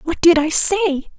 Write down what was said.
What did I say?